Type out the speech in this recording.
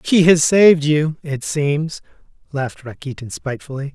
He has saved you, it seems, laughed Rakitin spitefully.